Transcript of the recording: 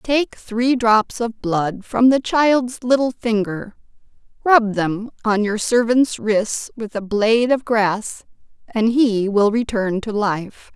Take 3 drops of blood from the child's little finger. Rub them on your servant's wrists with a blade of grass, and he will return to life.